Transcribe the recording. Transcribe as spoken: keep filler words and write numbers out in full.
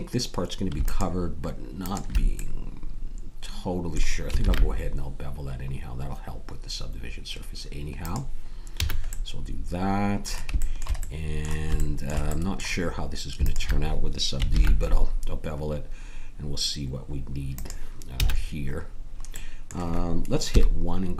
This part's going to be covered, but not being totally sure. I think I'll go ahead and I'll bevel that anyhow. That'll help with the subdivision surface anyhow. So I'll do that. And uh, I'm not sure how this is going to turn out with the sub D, but I'll, I'll bevel it and we'll see what we need uh, here. Um, let's hit one and